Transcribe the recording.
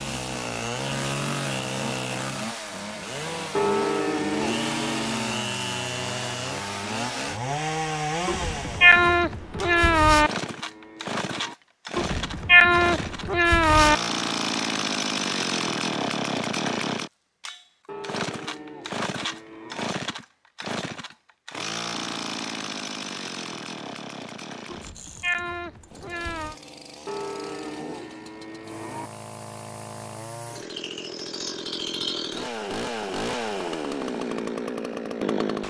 (no speech)